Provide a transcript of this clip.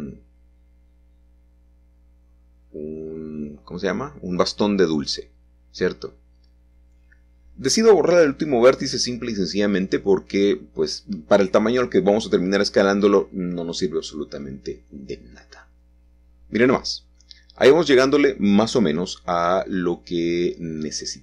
¿cómo se llama? Un bastón de dulce, ¿cierto? Decido borrar el último vértice simple y sencillamente porque, pues, para el tamaño al que vamos a terminar escalándolo, no nos sirve absolutamente de nada. Miren nomás, ahí vamos llegándole más o menos a lo que necesitamos.